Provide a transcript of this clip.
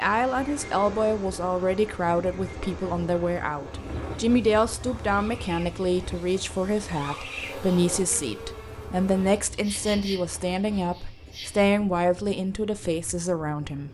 The aisle at his elbow was already crowded with people on their way out. Jimmie Dale stooped down mechanically to reach for his hat beneath his seat, and the next instant he was standing up, staring wildly into the faces around him.